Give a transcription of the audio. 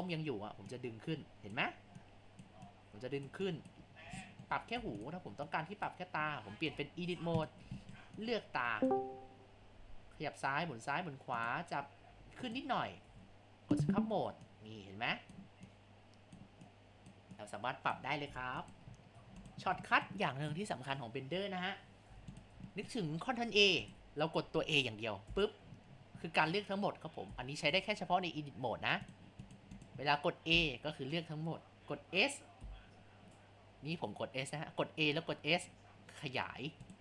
ยังอยู่ผมจะดึงขึ้นเห็นไหมผมจะดึงขึ้นปรับแค่หูถ้าผมต้องการที่ปรับแค่ตาผมเปลี่ยนเป็น edit mode เลือกตาขยับซ้ายหมุนขวาจับขึ้นนิดหน่อยกด scrub mode นี่เห็นไหมเราสามารถปรับได้เลยครับช็อตคัทอย่างหนึ่งที่สำคัญของ Blender นะฮะนึกถึง Ctrl A เรากดตัว A อย่างเดียวปุ๊บคือการเลือกทั้งหมดครับผมอันนี้ใช้ได้แค่เฉพาะใน edit mode นะเวลากด A ก็คือเลือกทั้งหมดกด S นี่ผมกด S นะฮะกด A แล้วกด S ขยาย